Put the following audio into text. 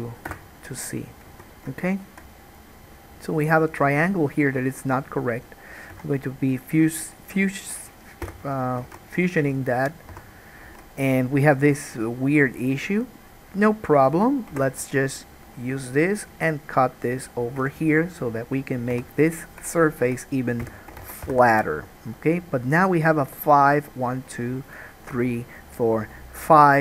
to see. Okay, so we have a triangle here that is not correct. We're going to be fusioning that, and we have this weird issue. No problem, let's just use this and cut this over here so that we can make this surface even flatter. Okay, but now we have a 5, 1, 2, 3, 4, 5